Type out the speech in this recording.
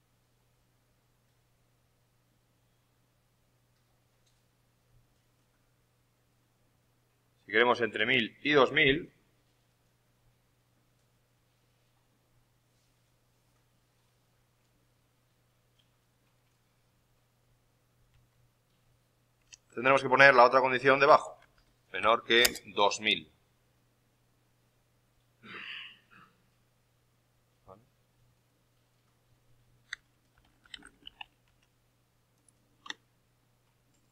Si queremos entre 1000 y 2000, tendremos que poner la otra condición debajo, menor que 2000.